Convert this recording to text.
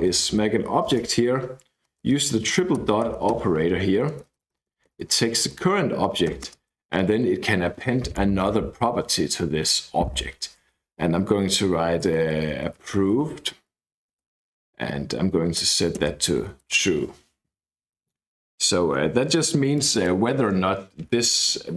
is make an object here, use the triple dot operator here. It takes the current object and then it can append another property to this object. And I'm going to write approved, and I'm going to set that to true. So that just means whether or not this